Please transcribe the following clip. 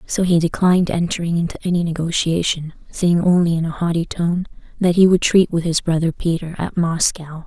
so he declined entering into any negotiation, saying only in a haughty tone that he would treat with his brother Peter at Moscow.